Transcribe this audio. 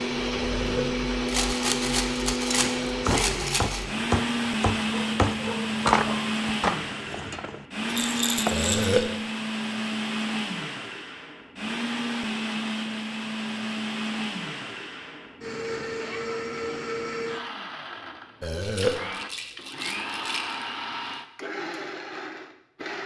(no speech)